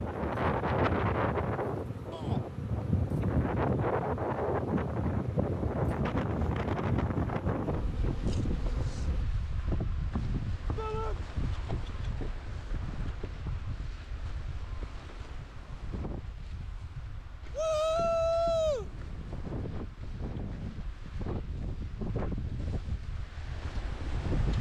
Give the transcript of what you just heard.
(no speech)